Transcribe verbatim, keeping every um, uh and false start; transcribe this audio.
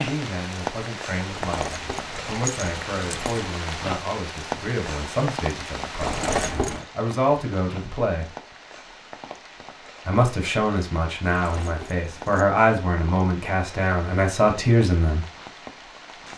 Meantime, the pleasant train of miles, from which I infer that poison is not always disagreeable in some stages of the process, I resolved to go to the play. I must have shown as much now in my face, for her eyes were in a moment cast down, and I saw tears in them.